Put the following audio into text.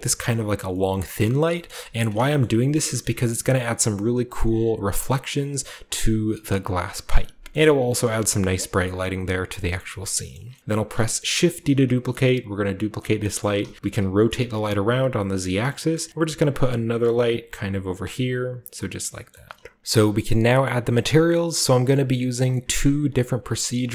this kind of like a long thin light. And why I'm doing this is because it's going to add some really cool reflections to the glass pipe. And it will also add some nice bright lighting there to the actual scene. Then I'll press Shift-D to duplicate. We're going to duplicate this light. We can rotate the light around on the Z-axis. We're just going to put another light kind of over here. So just like that. So we can now add the materials. So I'm going to be using 2 different procedures